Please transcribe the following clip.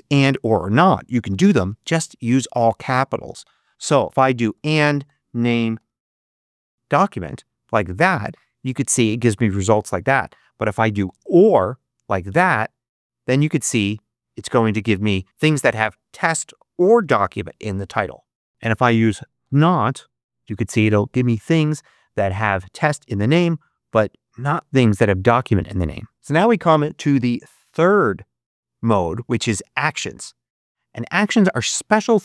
and or not. You can do them. Just use all capitals. So if I do and name document like that, you could see it gives me results like that. But if I do or like that, then you could see it's going to give me things that have test or document in the title. And if I use not, you could see it'll give me things that have test in the name, but not things that have document in the name. So now we come to the third mode, which is actions. And actions are special